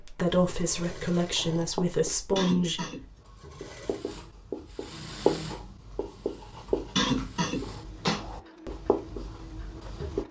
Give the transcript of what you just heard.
that off his recollection as with a sponge.